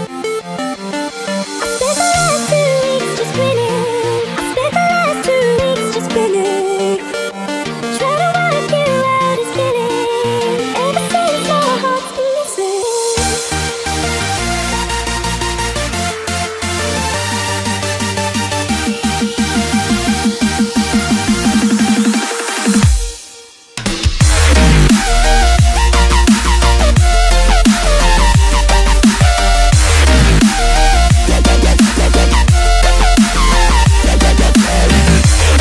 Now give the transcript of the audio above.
(no speech)